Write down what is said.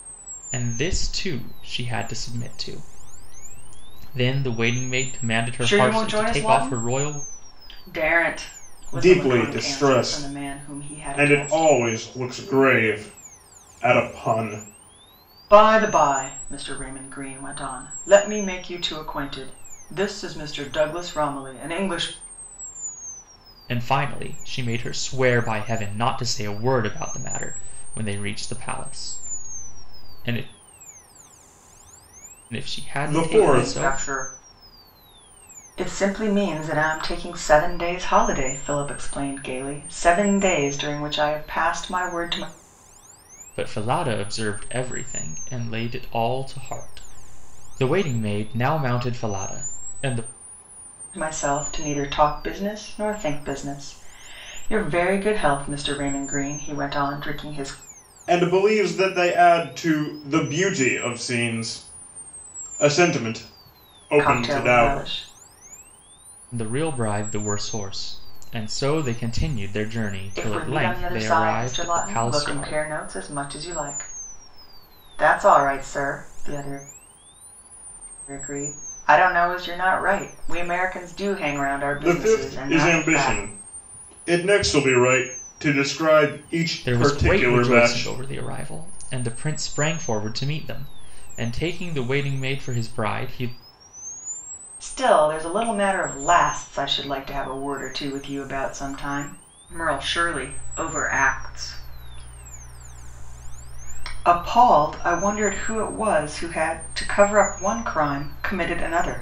and this too she had to submit to. Then the waiting maid commanded her harshly to take off her royal... Daren't was deeply distressed, and it always looks grave at a pun. By the by, Mr. Raymond Green went on, let me make you two acquainted. This is Mr. Douglas Romilly, an English... And finally, she made her swear by heaven not to say a word about the matter when they reached the palace. And if she hadn't taken this over... It simply means that I am taking 7 days' holiday, Philip explained gaily. 7 days during which I have passed my word to my... But Falada observed everything and laid it all to heart. The waiting maid now mounted Falada, and myself to neither talk business nor think business. Your very good health, Mr. Raymond Green, he went on, drinking his... And believes that they add to the beauty of scenes. A sentiment open to doubt. The real bride the worse horse, and so they continued their journey till at length they arrived at the palace yard. Compare notes as much as you like. That's all right, sir, the other agreed. I don't know as you're not right. We Americans do hang around our businesses. The fifth is ambition. It next will be right to describe each particular match. There was great rejoicing over the arrival, and the prince sprang forward to meet them, and taking the waiting maid for his bride, he... Still, there's a little matter of lasts I should like to have a word or two with you about sometime. Merle surely overacts. Appalled, I wondered who it was who had, to cover up one crime, committed another.